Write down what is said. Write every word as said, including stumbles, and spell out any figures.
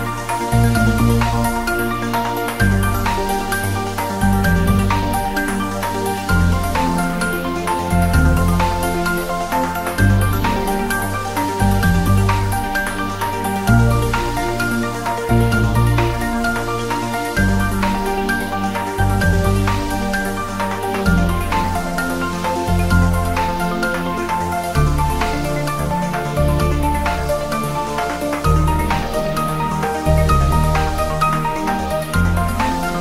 (no speech)